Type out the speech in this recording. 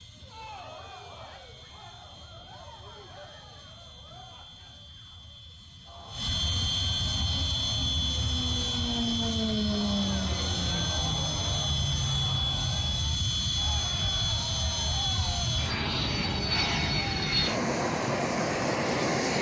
(no speech)